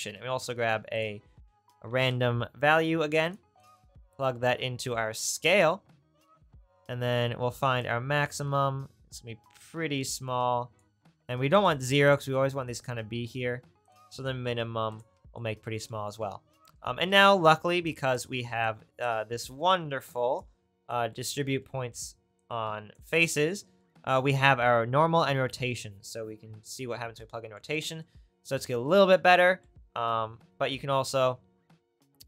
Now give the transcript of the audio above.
And we also grab a random value again, plug that into our scale, and then we'll find our maximum. It's gonna be pretty small, and we don't want 0 because we always want these to kind of be here. So the minimum will make pretty small as well. And now, luckily, because we have this wonderful distribute points on faces, we have our normal and rotation, so we can see what happens when we plug in rotation. So let's get a little bit better, but you can also